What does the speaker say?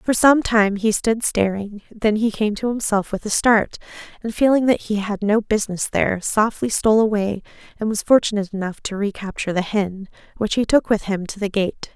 For some time he stood staring, then he came to himself with a start, and feeling that he had no business there, softly stole away, and was fortunate enough to recapture the hen, which he took with him to the gate.